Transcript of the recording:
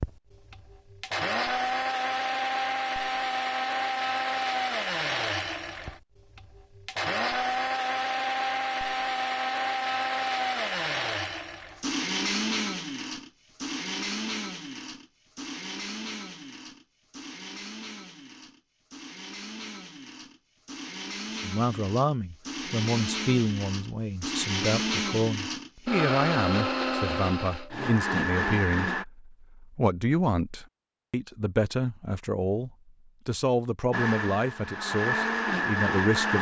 Rather alarming when one's feeling one's way into some doubtful corner. "Here I am," said Vampa, instantly appearing. "What do you want? Eat the better, after all? To solve the problem of life at its source, even at the risk of